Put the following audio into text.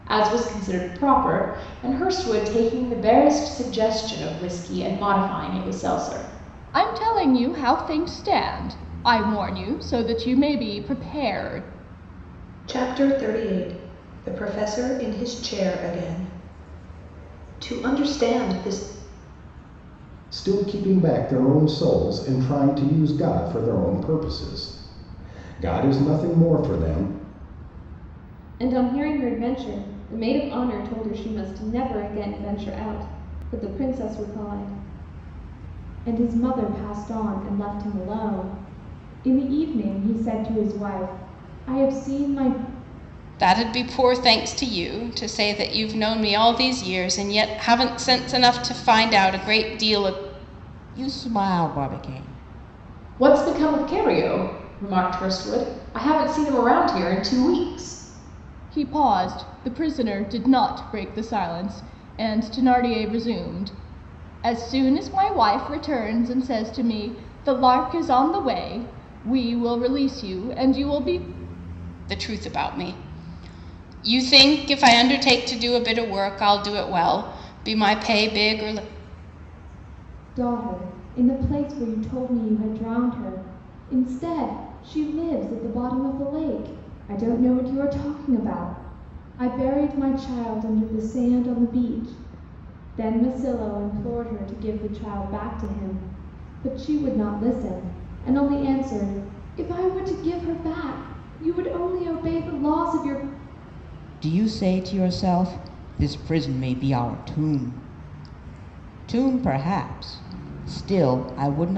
as was considered proper, and Hurstwood taking the barest suggestion of whiskey and modifying it with seltzer. I'm telling you how things stand. I warn you so that you may be prepared. Chapter 38. The Professor in his chair again. To understand this... Still keeping back their own souls and trying to use God for their own purposes. God is nothing more for them. And on hearing her adventure, the maid of honor told her she must never again venture out. But the princess replied, and his mother passed on and left him alone. In the evening he said to his wife, I have seen my... That'd be poor thanks to you, to say that you've known me all these years and yet haven't sense enough to find out a great deal of... You smiled, Barbicane. What's become of Cario? Remarked Hurstwood. I haven't seen him around here in 2 weeks. He paused. The prisoner did not break the silence, and Thénardier resumed. As soon as my wife returns and says to me, the Lark is on the way, we will release you, and you will be... The truth about me. You think if I undertake to do a bit of work, I'll do it well, be my pay big or... Daughter, in the place where you told me you had drowned her. Instead, she lives at the bottom of the lake. I don't know what you are talking about. I buried my child under the sand on the beach. Then Massillo implored her to give the child back to him, but she would not listen, and only answered, if I were to give her back, you would only obey the laws of your... Do you say to yourself, this prison may be our tomb? Tomb, perhaps. Still, I would not